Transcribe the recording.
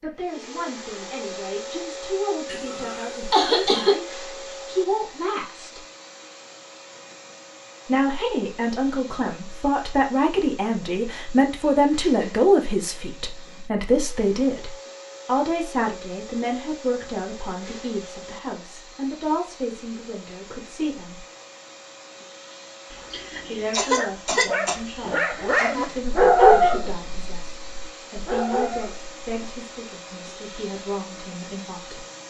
But there's one thing anyway. Jim's too old to be dug out with his life. He won't last. Now Henny and Uncle Clem thought that Raggedy Andy meant for them to let go of his feet, and this they did. All day Saturday the men had worked out upon the eaves of the house, and the dolls facing the window could see them. He therefore left the dance and tried, and nothing of what should God possessed, and being no good, begged his forgiveness if he had wronged him in aught.